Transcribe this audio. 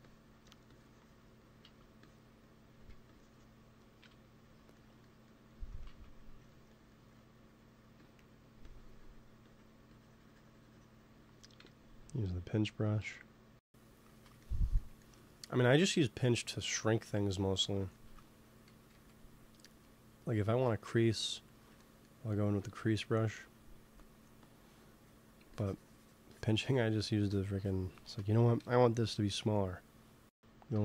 Use the pinch brush. I mean, I just use pinch to shrink things mostly. Like if I want a crease, I'll go in with the crease brush. But pinching, I just use the freaking, it's like, you know what, I want this to be smaller.